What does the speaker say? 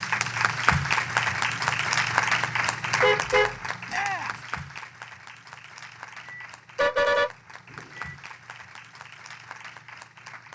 (no speech)